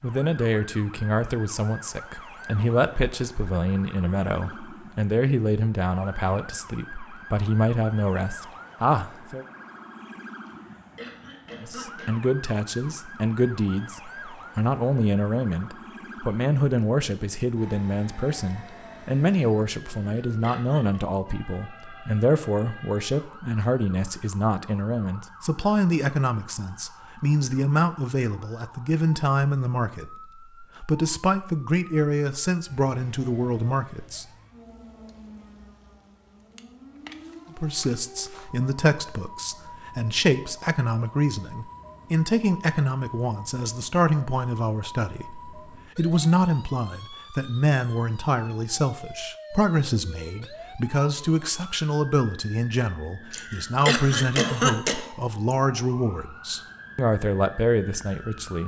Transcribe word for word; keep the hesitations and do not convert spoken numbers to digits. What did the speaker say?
Within a day or two King Arthur was somewhat sick, and he let pitch his pavilion in a meadow, and there he laid him down on a pallet to sleep, but he might have no rest. Ah! And good tatches and good deeds are not only in arrayment, but manhood and worship is hid within man's person, and many a worshipful knight is not known unto all people, and therefore worship and hardiness is not in arrayment. Supply in the economic sense means the amount available at the given time in the market. But despite the great area since brought into the world markets, persists in the textbooks and shapes economic reasoning. In taking economic wants as the starting point of our study, it was not implied that men were entirely selfish. Progress is made because to exceptional ability in general is now presented the hope of large rewards. King Arthur let bury this knight richly,